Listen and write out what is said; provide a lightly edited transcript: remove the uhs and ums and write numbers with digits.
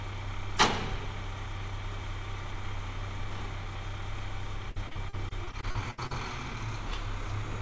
(no speech)